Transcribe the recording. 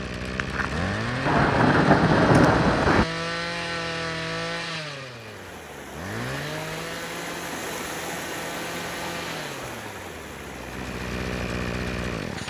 (no speech)